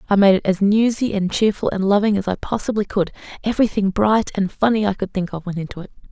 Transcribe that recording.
I made it as newsy and cheerful and loving as I possibly could. Everything bright and funny I could think of went into it.